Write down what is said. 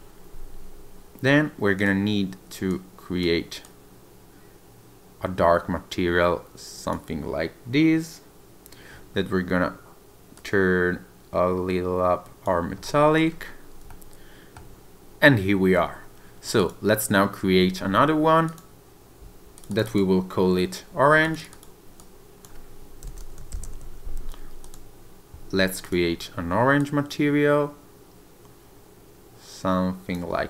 Then we're going to need to create a dark material, something like this, that we're going to turn a little up our metallic. And here we are. So let's now create another one that we will call it orange. Let's create an orange material, something like